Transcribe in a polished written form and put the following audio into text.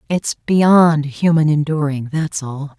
It's beyond human enduring, that's all.